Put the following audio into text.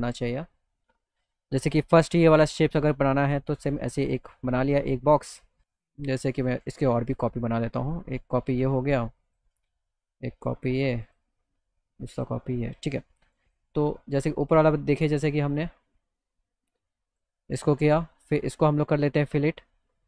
होना चाहिए। जैसे कि फर्स्ट ये वाला शेप्स अगर बनाना है तो सेम ऐसे एक बना लिया एक बॉक्स। जैसे कि मैं इसके और भी कॉपी बना लेता हूँ। एक कॉपी ये हो गया, एक कॉपी ये, दूसरा कॉपी ये, ठीक है। तो जैसे कि ऊपर वाला देखिए, जैसे कि हमने इसको किया, फिर इसको हम लोग कर लेते हैं फिलिट।